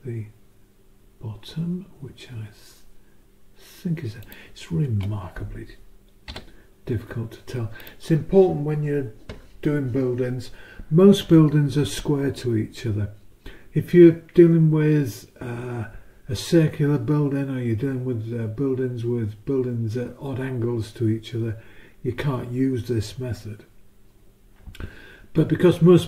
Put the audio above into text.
the bottom, which I think is it's remarkably difficult to tell. It's important when you're doing buildings. Most buildings are square to each other. If you're dealing with a circular building, or you're dealing with buildings at odd angles to each other, you can't use this method. But because most